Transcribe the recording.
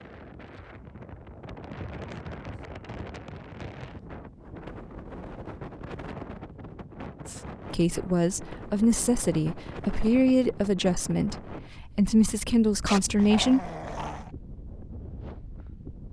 Case it was, of necessity, a period of adjustment, and to Mrs. Kendall's consternation,